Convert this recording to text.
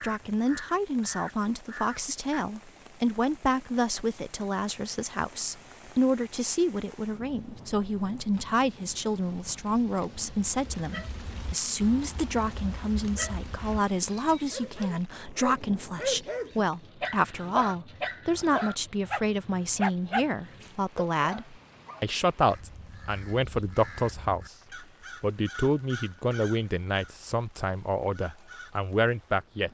Draken then tied himself on to the fox's tail, and went back thus with it to Lazarus's house, in order to see what it would arrange. So he went and tied his children with strong ropes, and said to them, "As soon as the Draken comes in sight, call out as loud as you can, 'Drakenflesh!'" "Well, after all, there's not much to be afraid of my seeing here," thought the lad. I shot out and went for the doctor's house, but they told me he'd gone away in the night some time or other, and weren't back yet.